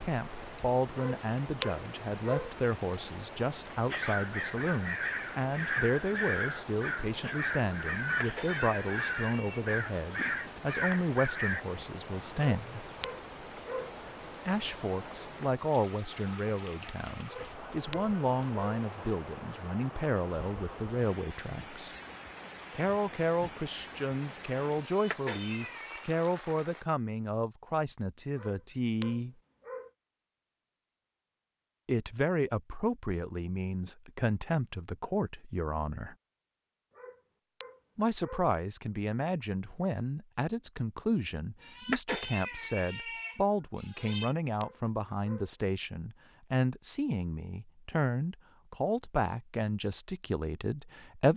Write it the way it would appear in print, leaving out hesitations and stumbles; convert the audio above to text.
camp, Baldwin and the judge had left their horses just outside the saloon, and there they were, still patiently standing, with their bridles thrown over their heads, as only Western horses will stand. Ash Forks, like all Western railroad towns, is one long line of buildings running parallel with the railway tracks. "Carol, carol, Christians, carol joyfully, carol for the coming of Christ's nativity." It very appropriately means contempt of the court, Your Honor. My surprise can be imagined when, at its conclusion, Mr. Camp said, Baldwin came running out from behind the station, and, seeing me, turned, called back, and gesticulated,